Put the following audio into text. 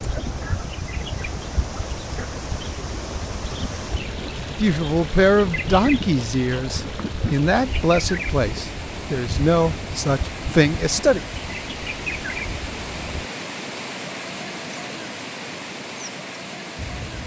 Beautiful pair of donkey's ears. In that blessed place, there is no such thing as study.